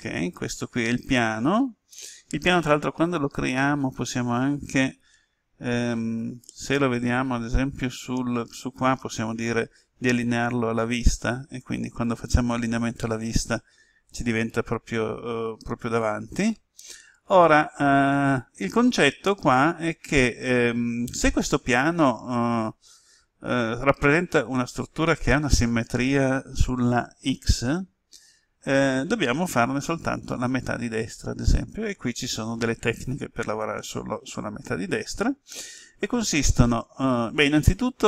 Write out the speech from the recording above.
Ok, questo qui è il piano. Il piano, tra l'altro, quando lo creiamo possiamo anche, se lo vediamo ad esempio su qua, possiamo dire di allinearlo alla vista, e quindi quando facciamo allineamento alla vista ci diventa proprio davanti. Ora, il concetto qua è che se questo piano rappresenta una struttura che ha una simmetria sulla X, dobbiamo farne soltanto la metà di destra, ad esempio, e qui ci sono delle tecniche per lavorare solo sulla metà di destra, e consistono, innanzitutto